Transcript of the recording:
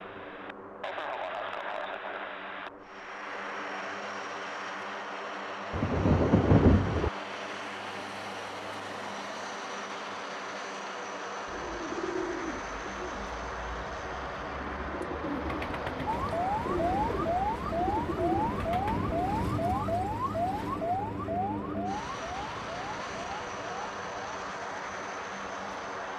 (no speech)